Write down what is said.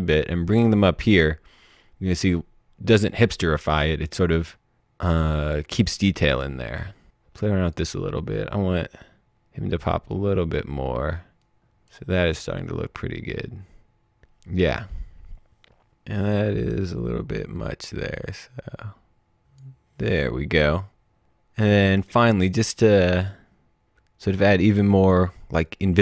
a bit and bringing them up here, you can see doesn't hipsterify it. It sort of keeps detail in there. Play around with this a little bit. I want him to pop a little bit more. So that is starting to look pretty good. Yeah. And that is a little bit much there. So there we go. And then finally, just to sort of add even more like invisible